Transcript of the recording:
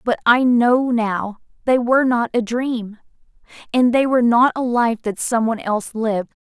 But I know now they were not a dream, and they were not a life that someone else lived,